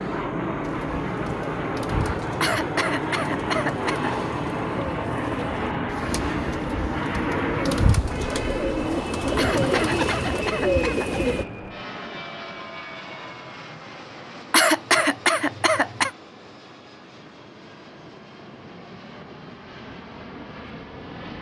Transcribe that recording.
(no speech)